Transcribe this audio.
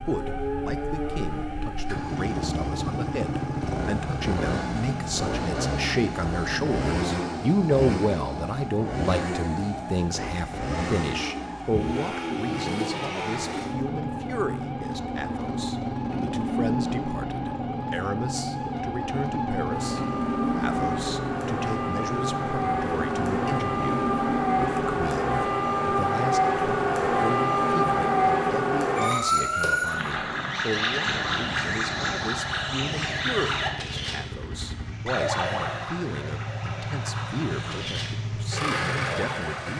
would, like the king, touch the greatest of us on the head, and touching them make such heads shake on their shoulders, you know well that I don't like to leave things half-finished. For what reason is all this human fury? Asked Athos. The two friends departed. Aramis to return to Paris, Athos to take measures preparatory to an interview with the Queen. The last easy account upon me. For what reason is all this human fury? Asked Athos. Was I had a feeling of intense fear, but I could see no definite reason.